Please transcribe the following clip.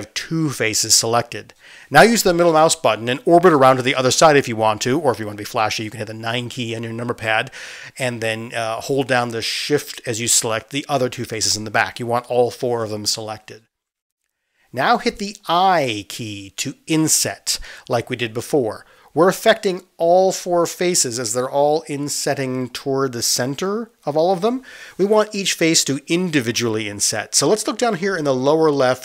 2 faces selected. Now use the middle mouse button and orbit around to the other side if you want to, or if you want to be flashy, you can hit the 9 key on your number pad and then hold down the Shift as you select the other 2 faces in the back. You want all 4 of them selected. Now hit the I key to inset, like we did before. We're affecting all 4 faces as they're all insetting toward the center of all of them. We want each face to individually inset. So let's look down here in the lower left